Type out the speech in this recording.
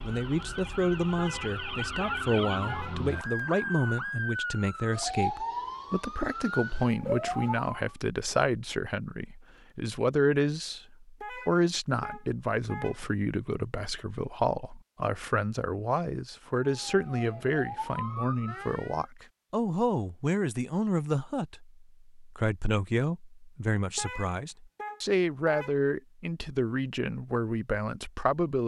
When they reach the throat of the monster, they stop for a while to wait for the right moment in which to make their escape. But the practical point which we now have to decide, Sir Henry, is whether it is or is not advisable for you to go to Baskerville Hall. Our friends are wise, for it is certainly a very fine morning for a walk. "Oh ho, where is the owner of the hut?" cried Pinocchio, very much surprised. "Say rather into the region where we balance probability